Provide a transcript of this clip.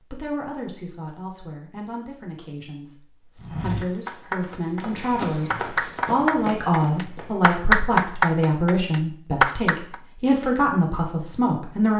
But there were others who saw it elsewhere and on different occasions. Hunters, herdsmen, and travelers, all alike awed, alike perplexed by the apparition. Best take. He had forgotten the puff of smoke and the